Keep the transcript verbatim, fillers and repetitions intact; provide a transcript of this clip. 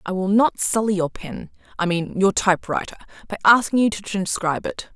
I will not sully your pen, I mean your typewriter, by asking you to transcribe it.